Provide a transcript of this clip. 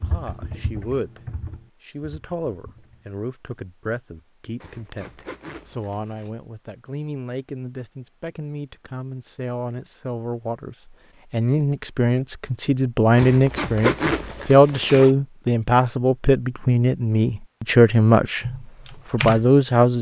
Ah, she would. She was a Tolliver, and Rufe took a breath of deep content. So on I went with that gleaming lake in the distance beckoned me to come and sail on its silver waters, and inexperience, conceited, blind inexperience, failed to show the impassable pit between it and me. It cheered him much, for by those houses